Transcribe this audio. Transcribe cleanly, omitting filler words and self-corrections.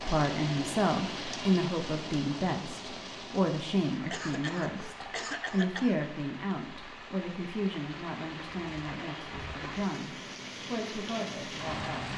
Bart and himself, in the hope of being best, or the shame of being worst, and the fear of being out, or the confusion of not understanding what next was to be done, was regardless of all else.